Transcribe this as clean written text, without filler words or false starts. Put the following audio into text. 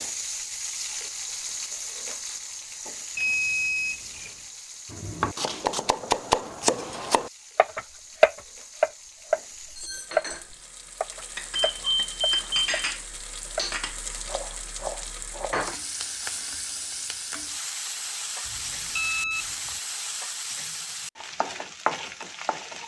(no speech)